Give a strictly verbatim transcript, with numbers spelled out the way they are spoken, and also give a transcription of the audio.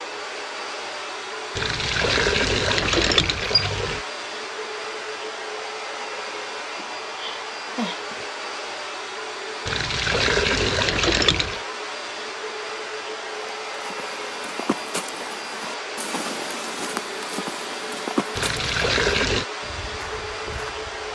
(no speech)